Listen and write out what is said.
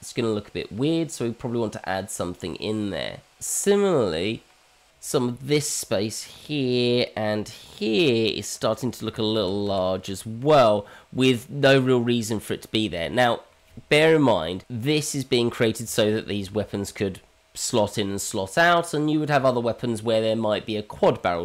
It's going to look a bit weird, so we probably want to add something in there. Similarly, some of this space here and here is starting to look a little large as well, with no real reason for it to be there. Now, bear in mind, this is being created so that these weapons could slot in and slot out, and you would have other weapons where there might be a quad barrel